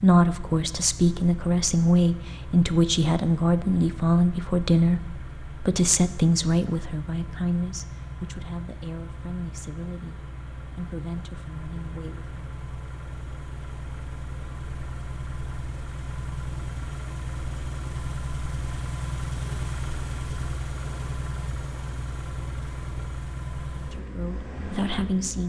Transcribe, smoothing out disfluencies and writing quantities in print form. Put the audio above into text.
Not, of course, to speak in the caressing way into which he had unguardedly fallen before dinner, but to set things right with her by a kindness which would have the air of friendly civility, and prevent her from running away with him. Without having seen